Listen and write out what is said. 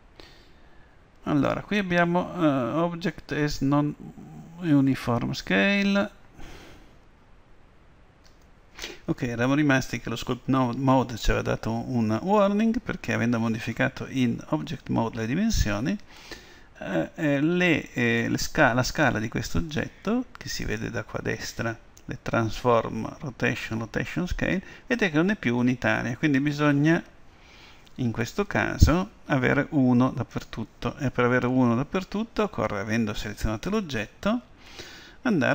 Allora, qui abbiamo object as non uniform scale. Ok, eravamo rimasti che lo sculpt mode ci aveva dato un warning perché avendo modificato in object mode le dimensioni, la scala di questo oggetto, che si vede da qua a destra, le transform rotation scale, vedete che non è più unitaria, quindi bisogna in questo caso avere 1 dappertutto, e per avere 1 dappertutto occorre, avendo selezionato l'oggetto, andare